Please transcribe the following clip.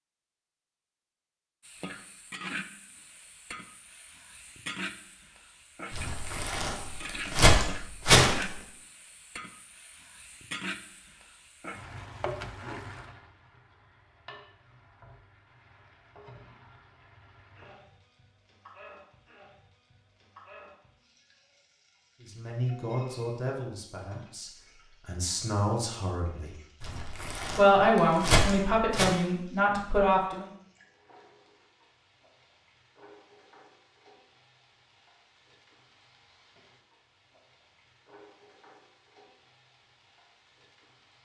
Many gods or devils, perhaps, and snarls horribly. Well, I won't. Only Puppet told me not to put off doing.